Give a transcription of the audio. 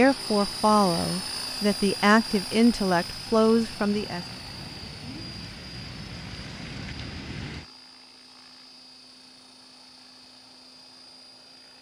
therefore follow that the active intellect flows from the essence.